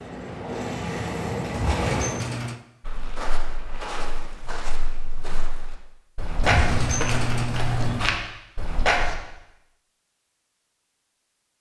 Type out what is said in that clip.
(no speech)